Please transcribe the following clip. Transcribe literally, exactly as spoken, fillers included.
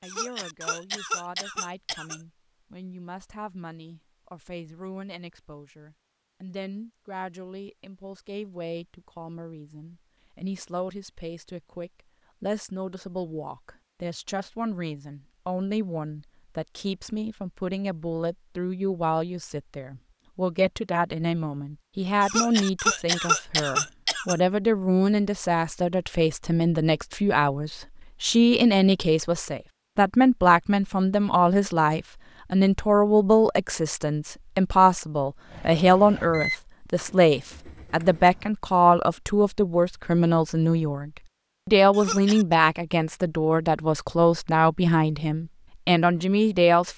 A year ago you saw this night coming, when you must have money, or face ruin and exposure. And then, gradually, impulse gave way to calmer reason, and he slowed his pace to a quick, less noticeable walk. There's just one reason, only one, that keeps me from putting a bullet through you while you sit there. We'll get to that in a moment. He had no need to think of her. Whatever the ruin and disaster that faced him in the next few hours, she in any case was safe. That meant Blackman from them all his life, an intolerable existence, impossible, a hell on earth, the slave, at the beck and call of two of the worst criminals in New York. Dale was leaning back against the door that was closed now behind him, and on Jimmie Dale's